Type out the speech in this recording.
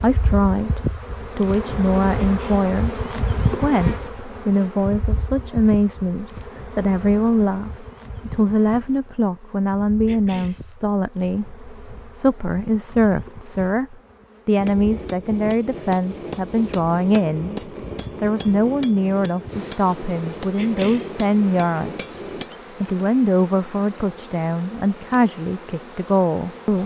"I've tried." To which Norah inquired, "When?" in a voice of such amazement that everyone laughed. It was 11 o'clock when Allenby announced stolidly, "Supper is served, sir. The enemy's secondary defense have been drawing in." There was no one near enough to stop him within those 10 yards, and he went over for a touchdown and casually kicked the goal.